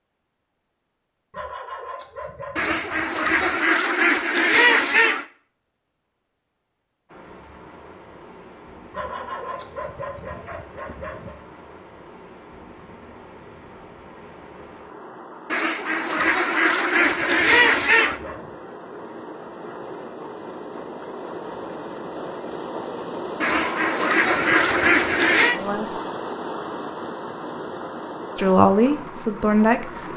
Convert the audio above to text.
Lolly, sa Thorndike.